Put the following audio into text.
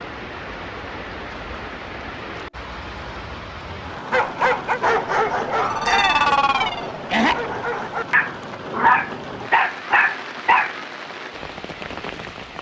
(no speech)